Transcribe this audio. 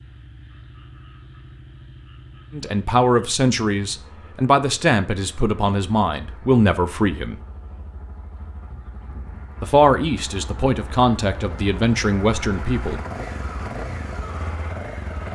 and power of centuries, and by the stamp it has put upon his mind, will never free him. The Far East is the point of contact of the adventuring Western people.